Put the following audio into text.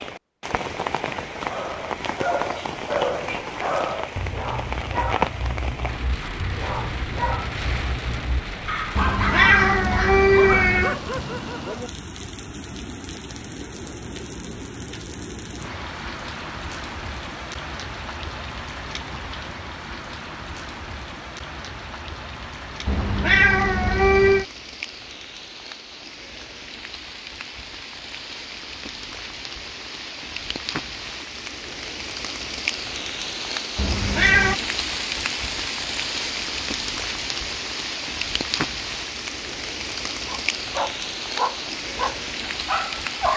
(no speech)